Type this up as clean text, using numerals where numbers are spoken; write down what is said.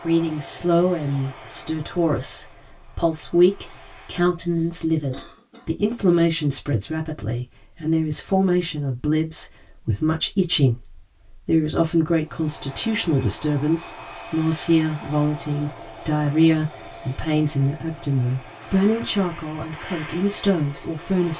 Breathing slow and stertorous, pulse weak, countenance livid. The inflammation spreads rapidly, and there is formation of blebs with much itching. There is often great constitutional disturbance, nausea, vomiting, diarrhea, and pains in the abdomen. Burning charcoal and coke in stoves or furnaces